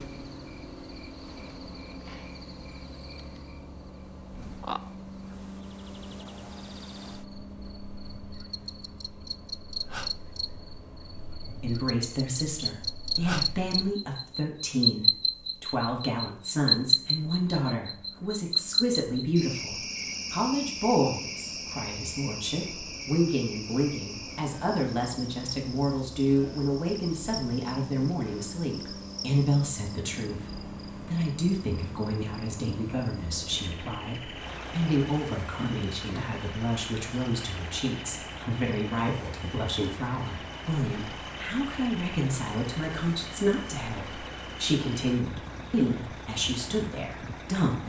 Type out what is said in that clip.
Embraced their sister. They had a family of 13, 12 gallant sons and 1 daughter, who was exquisitely beautiful. "College boys," cried his lordship, winking and blinking, as other less majestic mortals do when awakened suddenly out of their morning sleep. "Annabel said the truth, that I do think of going out as daily governess," she replied, bending over Carnation to hide the blush which rose to her cheeks, a very rival to the blushing flower. "Only, how could I reconcile it to my conscience not to help?" she continued, as she stood there, dumb